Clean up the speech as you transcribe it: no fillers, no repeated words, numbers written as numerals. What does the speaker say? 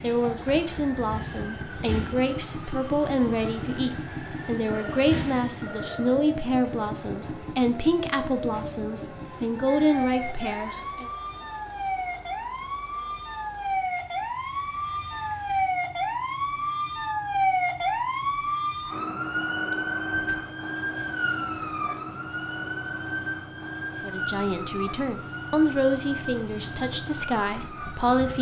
There were grapes in blossom, and grapes purple and ready to eat, and there were great masses of snowy pear blossoms, and pink apple blossoms, and golden ripe pears. For the giant to return. John's rosy fingers touched the sky. Polyphemus